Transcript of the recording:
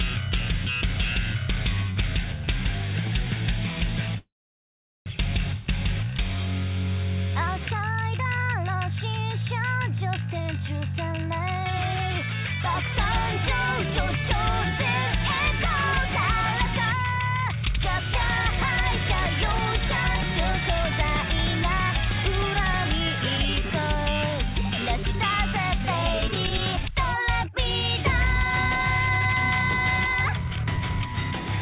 (no speech)